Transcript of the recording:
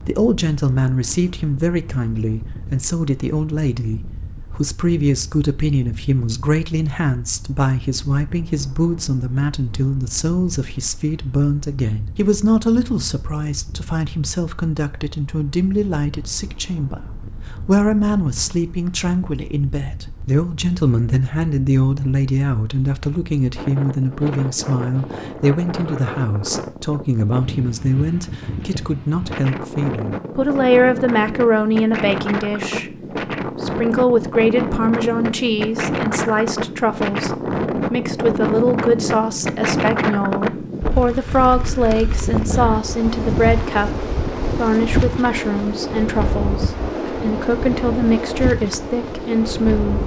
The old gentleman received him very kindly, and so did the old lady, whose previous good opinion of him was greatly enhanced by his wiping his boots on the mat until the soles of his feet burnt again. He was not a little surprised to find himself conducted into a dimly lighted sick chamber, where a man was sleeping tranquilly in bed. The old gentleman then handed the old lady out, and after looking at him with an approving smile, they went into the house. Talking about him as they went, Kit could not help feeling. Put a layer of the macaroni in a baking dish. Sprinkle with grated Parmesan cheese and sliced truffles, mixed with a little good sauce espagnole. Pour the frog's legs and sauce into the bread cup, garnish with mushrooms and truffles, and cook until the mixture is thick and smooth.